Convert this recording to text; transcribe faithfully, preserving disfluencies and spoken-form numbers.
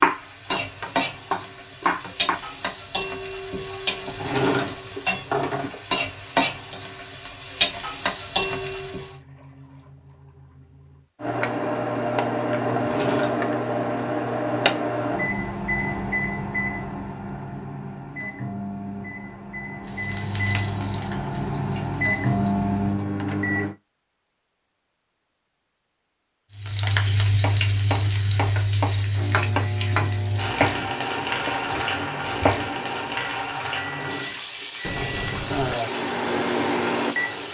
All right.